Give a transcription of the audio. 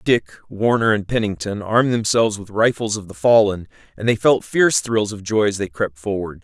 Dick, Warner, and Pennington armed themselves with rifles of the fallen, and they felt fierce thrills of joy as they crept forward.